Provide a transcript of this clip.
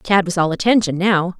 Tad was all attention now.